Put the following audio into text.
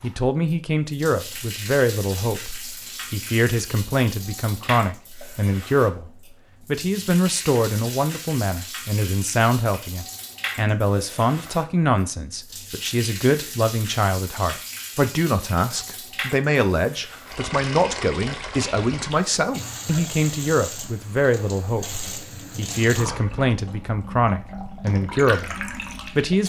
He told me he came to Europe with very little hope. He feared his complaint had become chronic and incurable, but he has been restored in a wonderful manner and is in sound health again. Annabelle is fond of talking nonsense, but she is a good, loving child at heart. If I do not ask, they may allege that my not going is owing to myself. He came to Europe with very little hope. He feared his complaint had become chronic and incurable, but he has